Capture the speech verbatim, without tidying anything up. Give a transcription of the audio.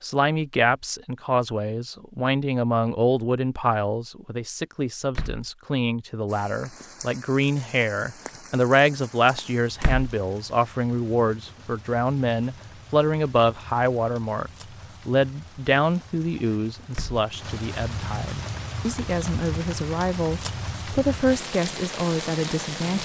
slimy gaps and causeways winding among old wooden piles with a sickly substance clinging to the latter, like green hair, and the rags of last year's handbills offering rewards for drowned men fluttering above high water mark, led down through the ooze and slush to the ebb tide. Enthusiasm over his arrival, for the first guest is always at a disadvantage.